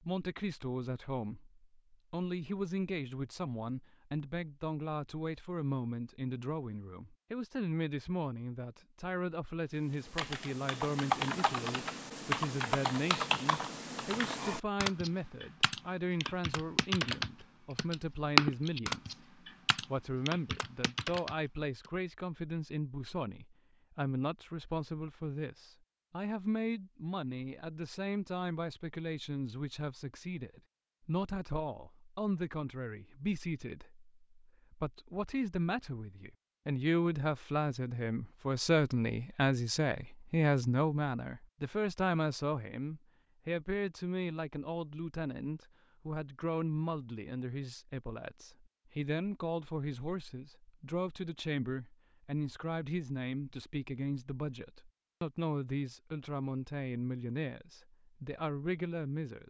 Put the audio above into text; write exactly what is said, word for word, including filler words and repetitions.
Monte Cristo was at home. Only he was engaged with someone and begged Danglars to wait for a moment in the drawing room. He was telling me this morning that, tired of letting his property lie dormant in Italy, which is a dead nation, he wished to find the method, either in France or England, of multiplying his millions. But remember that though I place great confidence in Busoni, I am not responsible for this. I have made money at the same time by speculations which have succeeded. Not at all. On the contrary, be seated. But what is the matter with you? And you would have flattered him, for certainly, as you say, he has no manner. The first time I saw him, he appeared to me like an old lieutenant who had grown mouldy under his epaulettes. He then called for his horses, drove to the chamber, and inscribed his name to speak against the budget. I don't know these ultramontane millionaires. They are regular misers.